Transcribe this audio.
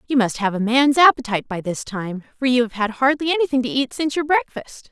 You must have a man's appetite by this time, for you have had hardly anything to eat since your breakfast."